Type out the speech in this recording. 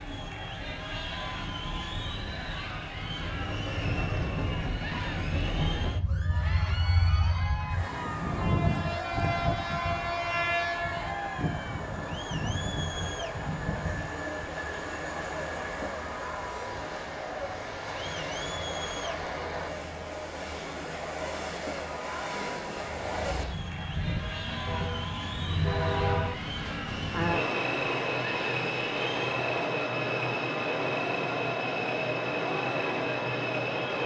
(no speech)